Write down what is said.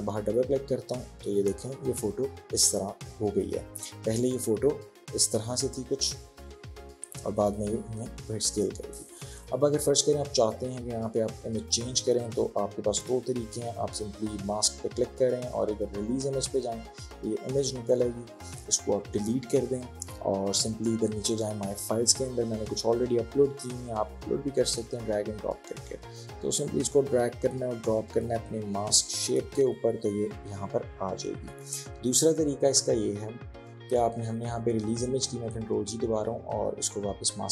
बाहर double click करता हूँ तो ये देखें ये फ़ोटो इस तरह हो गई है। पहले ये फ़ोटो इस तरह से थी कुछ और बाद में ये हमने वेट स्केल कर दी। अब अगर फ़र्ज़ करें आप चाहते हैं कि यहाँ पे आप इमेज चेंज करें तो आपके पास 2 तरीके हैं। आप सिंपली मास्क पे क्लिक करें और इधर रिलीज़ इमेज पे जाएं, ये इमेज निकल आएगी, इसको आप डिलीट कर दें और सिंपली इधर नीचे जाएं माय फाइल्स के अंदर। मैंने कुछ ऑलरेडी अपलोड की हैं, आप अपलोड भी कर सकते हैं ड्रैग एंड ड्रॉप करके। तो सिंपली इसको ड्रैग करना है और ड्रॉप करना है अपने मास्क शेप के ऊपर, तो ये यहाँ पर आ जाएगी। दूसरा तरीका इसका ये है कि हमने यहाँ पे रिलीज़ इमेज की, मैं Ctrl G दबा रहा हूँ और इसको वापस मास्क